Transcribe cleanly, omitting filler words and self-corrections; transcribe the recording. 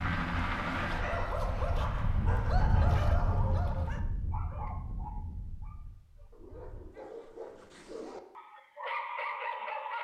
(no speech)